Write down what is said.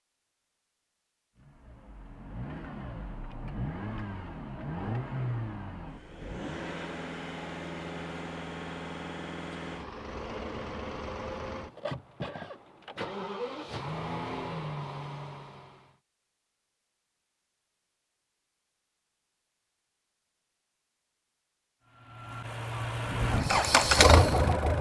(no speech)